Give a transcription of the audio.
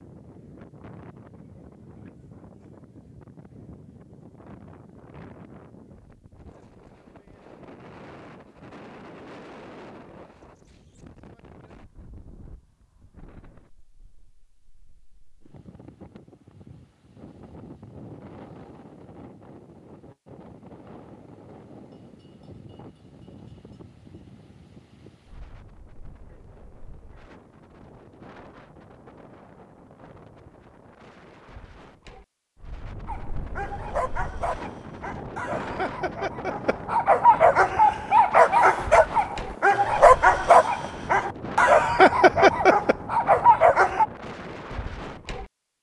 (no speech)